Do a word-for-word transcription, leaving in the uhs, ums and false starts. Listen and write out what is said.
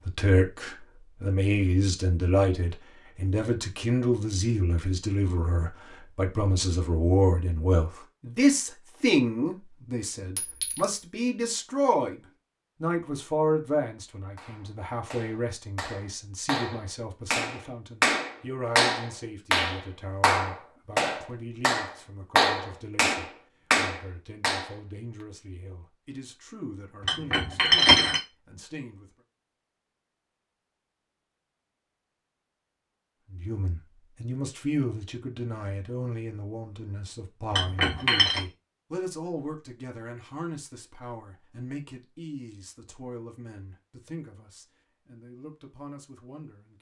The Turk, amazed and delighted, endeavoured to kindle the zeal of his deliverer by promises of reward and wealth. "This thing," they said, "must be destroyed." Night was far advanced when I came to the halfway resting place and seated myself beside the fountain. "You arrived in safety at a tower about twenty leagues from the college of Delacey, where her attendant fell dangerously ill. It is true that our tunics was torn and stained with and human, and you must feel that you could deny it only in the wantonness of power and cruelty. Let us all work together and harness this power, and make it ease the toil of men to think of us, and they looked upon us with wonder and